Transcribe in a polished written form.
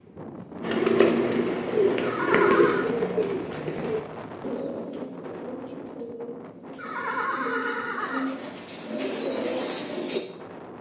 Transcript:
(no speech)